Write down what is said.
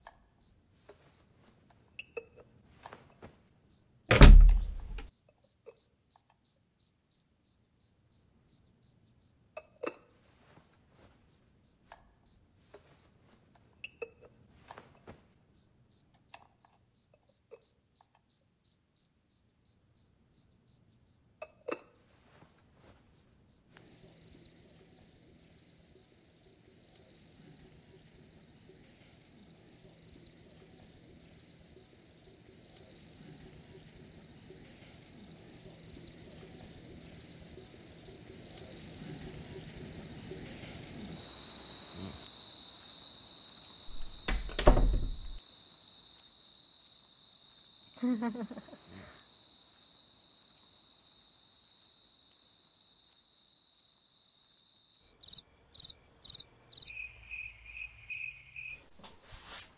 (no speech)